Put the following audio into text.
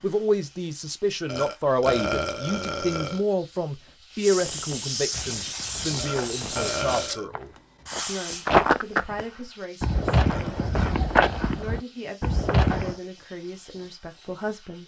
with always the suspicion not far away that you did things more from theoretical conviction than real impulse after all. None, for the pride of his race forsook him. Nor did he ever seem other than a courteous and respectful husband.